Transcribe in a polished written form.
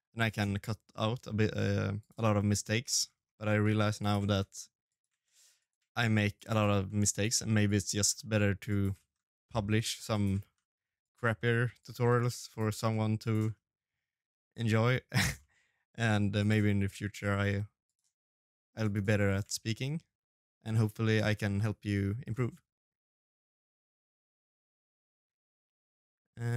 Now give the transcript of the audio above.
and I can cut out a lot of mistakes. But I realize now that I make a lot of mistakes, and maybe it's just better to publish some crappier tutorials for someone to enjoy. And maybe in the future I'll be better at speaking, and hopefully I can help you improve.